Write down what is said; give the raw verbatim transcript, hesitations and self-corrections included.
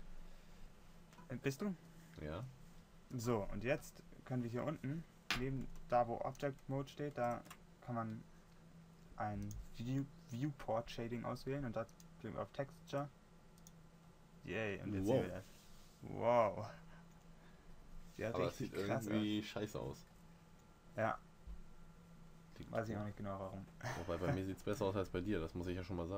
Bist du? Ja. So, und jetzt können wir hier unten, neben da wo Object Mode steht, da kann man ein View, Viewport Shading auswählen und da klicken wir auf Texture. Yay, und jetzt wow. sehen wir das. Wow. Sieht aber das sieht irgendwie aus. Scheiße aus. Ja. Weiß ich auch nicht genau warum. Wobei bei mir sieht es besser aus als bei dir, das muss ich ja schon mal sagen.